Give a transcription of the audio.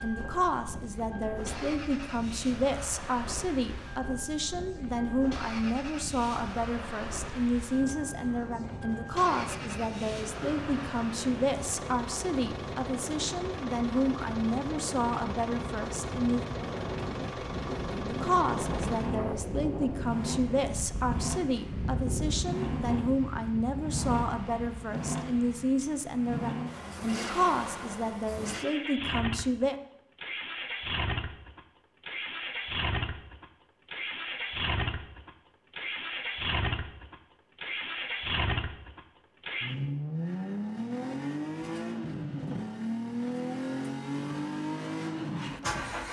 And the cause is that there is lately come to this, our city, a physician than whom I never saw a better first in diseases and their remedy. And the cause is that there is lately come to this, our city, a physician than whom I never saw a better first in the cause is that there is lately come to this, our city, a physician than whom I never saw a better first in diseases and their remedy. And the cause is that there is lately come to this.